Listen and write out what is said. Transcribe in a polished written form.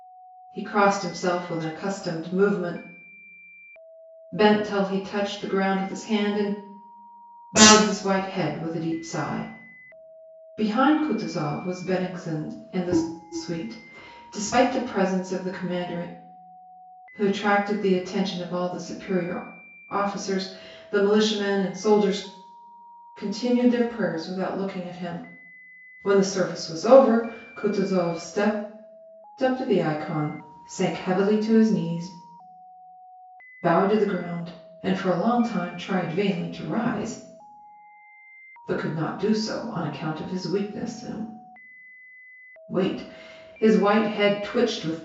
He crossed himself with an accustomed movement, bent till he touched the ground with his hand, and bowed his white head with a deep sigh. Behind Kutuzov was Bennigsen and the suite, despite the presence of the commander, who attracted the attention of all the superior officers. The militiamen and soldiers continued their prayers without looking at him. When the service was over, Kutuzov stepped up to the icon, sank heavily to his knees, bowed to the ground, and for a long time tried vainly to rise, but could not do so on account of his weakness and weight. His white head twitched with